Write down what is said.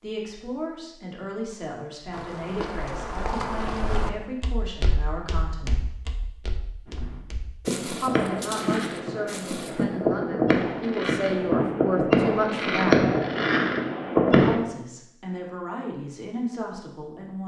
The explorers and early settlers found a native race occupying nearly every portion of our continent. Papa has not much for serving Mr. Fenn in London. He will say you are worth too much for that. Causes and their variety is inexhaustible and